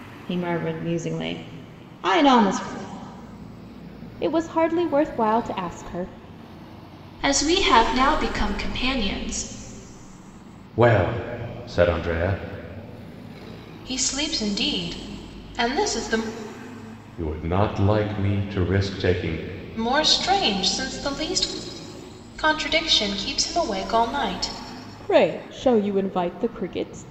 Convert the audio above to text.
he murmured musingly. "I'd almost..." It was hardly worthwhile to ask her. "As we have now become companions." "Well," said Andrea. "He sleeps indeed. And this is the..." "You would not like me to risk taking..." "More strange, since the least contradiction keeps him awake all night." "Pray, shall you invite the crickets?"